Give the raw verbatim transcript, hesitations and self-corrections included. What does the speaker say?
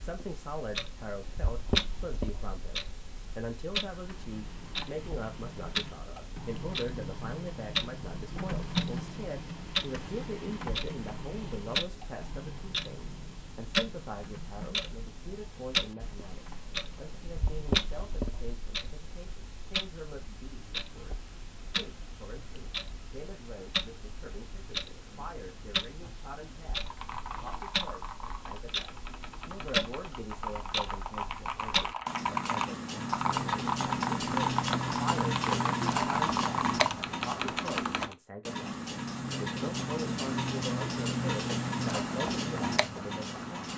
Something solid, Harold felt, was due from him. And until that was achieved, making up must not be thought of, in order that the final effect might not be spoiled. Instead, he was deeply interested in the whole the lowest test of the two things, and sympathized with Harold on a disputed point in mathematics, until he had seen himself at the same simplification. Pendulous beads of words. Take, for instance, David Ray's disconcerting frequency. Fires their radiant sudden paths, toss his head, and sank at last. Never a word did he say of broken places of order, of echoes and possibilities. Instead, fires their radiant sudden paths, tossed his head, and sank at last. With no point of longitudinal interpretation, but a floating relapse of the mystical,